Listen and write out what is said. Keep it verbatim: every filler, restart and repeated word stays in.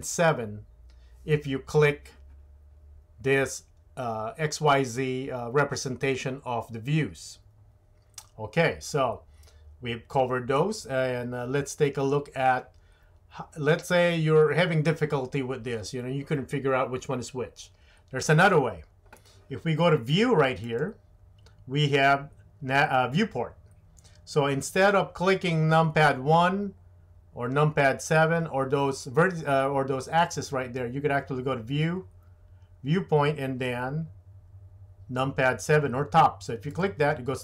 seven if you click this uh, X Y Z uh, representation of the views. Okay, so we've covered those, and uh, let's take a look at, let's say you're having difficulty with this, you know, you couldn't figure out which one is which. There's another way. If we go to view right here, we have uh, viewport. So instead of clicking numpad one or numpad seven or those vert uh, or those axes right there, you could actually go to view, viewpoint, and then numpad seven or top. So if you click that, it goes